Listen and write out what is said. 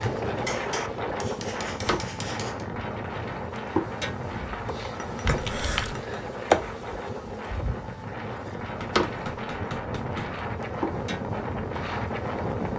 (no speech)